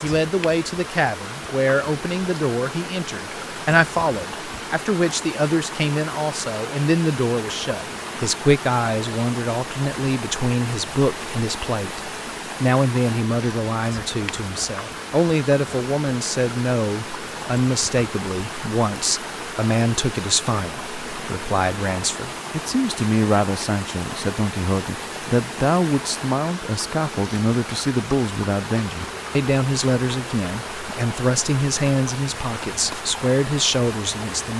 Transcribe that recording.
He led the way to the cabin, where, opening the door, he entered, and I followed, after which the others came in also, and then the door was shut. His quick eyes wandered alternately between his book and his plate. Now and then he muttered a line or two to himself, only that if a woman said no, unmistakably, once, a man took it as final, replied Ransford. It seems to me rather, Sancho, said Don Quixote, that thou wouldst mount a scaffold in order to see the bulls without danger. He laid down his letters again, and thrusting his hands in his pockets, squared his shoulders against the